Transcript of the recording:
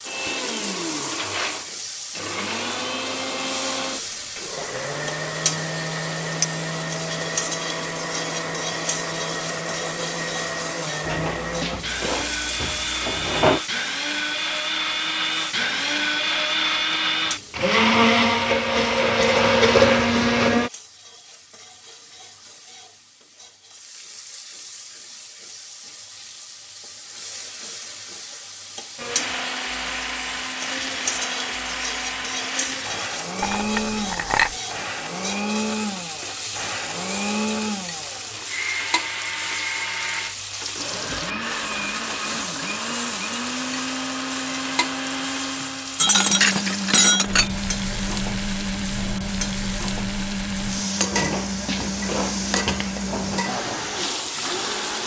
(no speech)